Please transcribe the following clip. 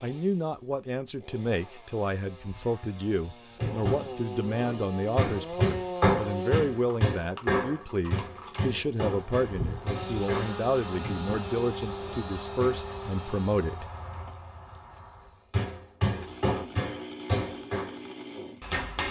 I knew not what answer to make till I had consulted you, nor what to demand on the author's part, but am very willing that, if you please, he should have a part in it, as he will undoubtedly be more diligent to disperse and promote it.